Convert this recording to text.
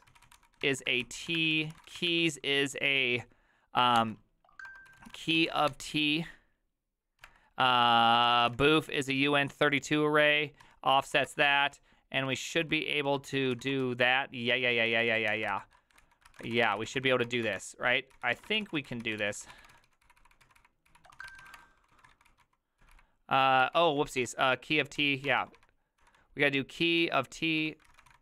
is a T. Keys is a key of T. Boof is a UN32 array. Offsets that. And we should be able to do that. Yeah, we should be able to do this, right? I think we can do this. Oh, whoopsies. Key of T, yeah. We gotta do key of T.